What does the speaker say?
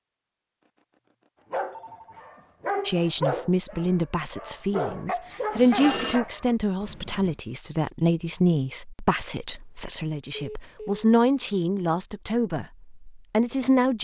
Appreciation of Miss Belinda Bassett's feelings had induced her to extend her hospitalities to that lady's niece. Bassett, says her ladyship, was 19 last October, and it is now